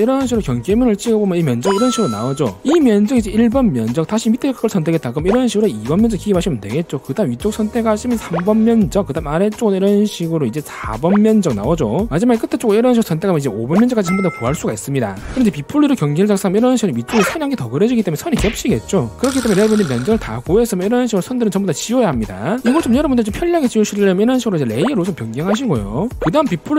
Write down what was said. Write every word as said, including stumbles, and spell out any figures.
이런 식으로 경계면을 찍어보면 이 면적 이런 식으로 나오죠. 이 면적이 이제 일 번 면적, 다시 밑에 걸 선택했다. 그럼 이런 식으로 이 번 면적 기입하시면 되겠죠. 그 다음 위쪽 선택하시면 삼 번 면적, 그 다음 아래쪽은 이런 식으로 이제 사 번 면적 나오죠. 마지막에 끝에 쪽으로 이런 식으로 선택하면 이제 오 번 면적까지 전부 다 구할 수가 있습니다. 그런데 비폴리로 경계를 작성하면 이런 식으로 위쪽에 선이 한 개 더 그려지기 때문에 선이 겹치겠죠. 그렇기 때문에 여러분이 면적을 다 구했으면 이런 식으로 선들은 전부 다 지워야 합니다. 이걸 좀 여러분들 좀 편리하게 지우시려면 이런 식으로 이제 레이어로 좀 변경하시고요. 그 다음 비폴리